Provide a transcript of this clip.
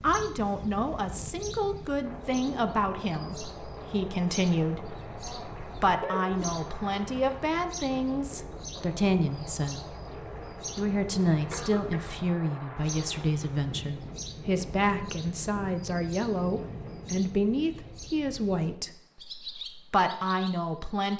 I don't know a single good thing about him," he continued, "but I know plenty of bad things." "D'Artagnan," he said, "you are here tonight, still infuriated by yesterday's adventure." "His back and sides are yellow, and beneath he is white." "But I know plenty